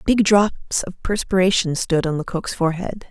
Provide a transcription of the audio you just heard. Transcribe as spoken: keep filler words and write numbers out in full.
Big drops of perspiration stood on the cook's forehead.